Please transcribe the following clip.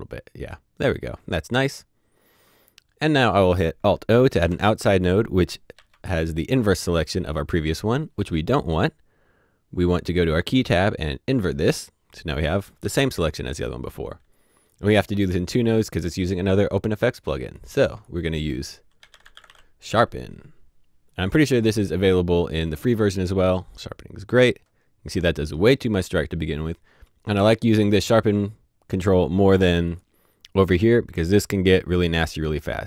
little bit. Yeah, there we go. That's nice. And now I will hit Alt-O to add an outside node, which has the inverse selection of our previous one, which we don't want. We want to go to our key tab and invert this. So now we have the same selection as the other one before. And we have to do this in 2 nodes because it's using another OpenFX plugin. So we're going to use Sharpen. I'm pretty sure this is available in the free version as well. Sharpening is great. You can see that does way too much drag to begin with. And I like using this Sharpen control more than over here because this can get really nasty really fast.